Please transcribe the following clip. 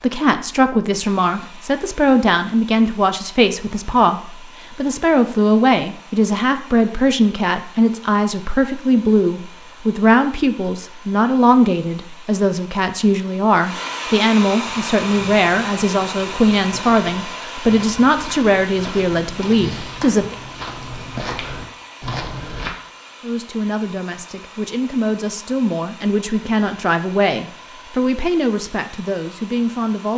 The cat, struck with this remark, set the sparrow down and began to wash his face with his paw. But the sparrow flew away. It is a half-bred Persian cat, and its eyes are perfectly blue, with round pupils, not elongated, as those of cats usually are. The animal is certainly rare, as is also Queen Anne's farthing, but it is not such a rarity as we are led to believe. It is goes to another domestic, which incommodes us still more, and which we cannot drive away. For we pay no respect to those who, being fond of all